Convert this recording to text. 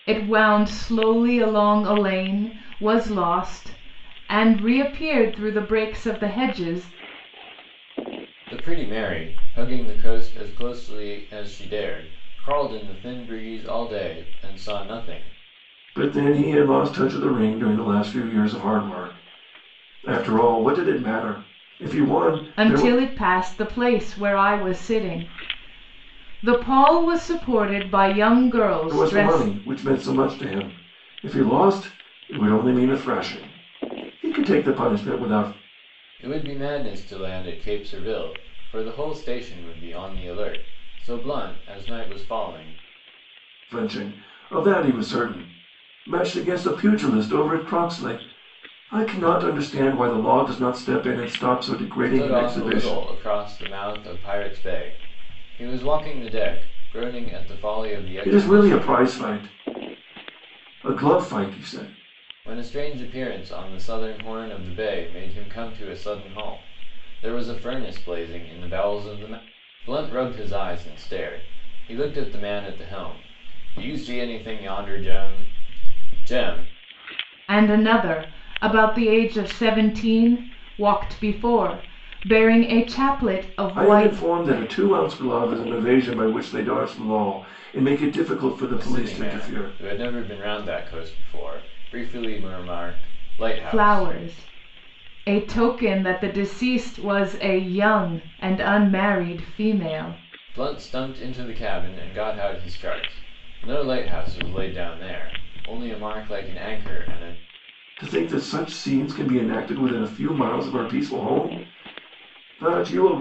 It wound slowly along a lane, was lost, and reappeared through the breaks of the hedges. The Pretty Mary, hugging the coast as closely as she dared, crawled in the thin breeze all day, and saw nothing. But then he had lost touch of the ring during the last few years of hard work. After all, what did it matter? If he won... Until it passed the place where I was sitting. The pall was supported by young girls. It was the money, which meant so much to him. If he lost, it would only mean a thrashing. He could take the punishment without... It would be madness to land at Cape Surville, for the whole station would be on the alert, so blunt as night was falling. Flinching. Of that he was certain. Matched against a pugilist over at Croxley. I cannot understand why the law does not step in and stop so degrading an exhibition. He stood off a little across the mouth of Pirate's Bay. He was walking the deck, groaning at the folly of the exhibition. It is really a prize fight. A glove fight, he said. When a strange appearance on the southern horn of the bay made him come to a sudden halt. There was a furnace blazing in the bowels of the mountain. Blunt rubbed his eyes and stared. He looked at the man at the helm. Do you see anything yonder, Jem? Jem. And another, about the age of 17, walked before, bearing a chaplet of white... I am informed that a 2-ounce glove is an evasion by which they dodge the law and make it difficult for the police to interfere. Who had never been round that coast before, briefly remarked, lighthouse. Flowers. A token that the deceased was a young and unmarried female. Blunt stumped into the cabin and got out his charts. No lighthouse was laid down there, only a mark like an anchor and a... To think that such scenes can be enacted within a few miles of our peaceful home? But you will